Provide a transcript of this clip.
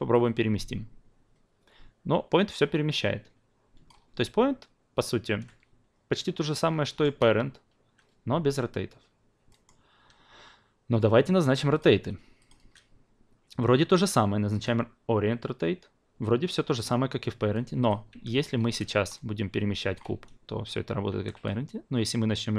Попробуем переместим. Но point все перемещает. То есть point, по сути, почти то же самое, что и parent, но без ротейтов. Но давайте назначим ротейты. Вроде то же самое, назначаем orient rotate. Вроде все то же самое, как и в parent, но если мы сейчас будем перемещать куб, то все это работает как в parent. Но если мы начнем